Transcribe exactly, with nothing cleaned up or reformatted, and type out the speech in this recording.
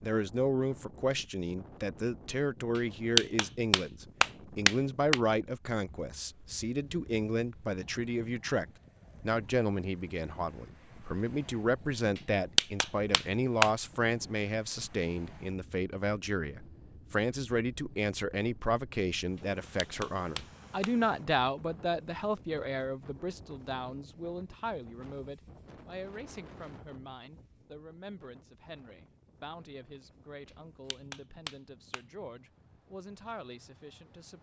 There is no room for questioning that the territory here is England's. England's by right of conquest, ceded to England by the Treaty of Utrecht. Now, gentlemen, he began haughtily, permit me to represent that, in spite of any loss France may have sustained in the fate of Algeria, France is ready to answer any provocation that affects her honor. I do not doubt but that the healthier air of the Bristol Downs will entirely remove it, by erasing from her mind the remembrance of Henry. The bounty of his great uncle, independent of Sir George, was entirely sufficient to support